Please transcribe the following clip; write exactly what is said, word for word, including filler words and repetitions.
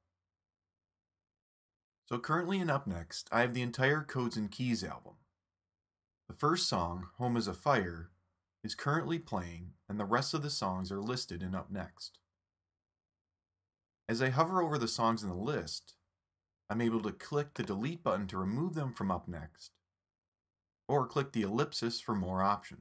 So currently in Up Next, I have the entire Codes and Keys album. The first song, Home is a Fire, is currently playing, and the rest of the songs are listed in Up Next. As I hover over the songs in the list, I'm able to click the delete button to remove them from Up Next, or click the ellipsis for more options.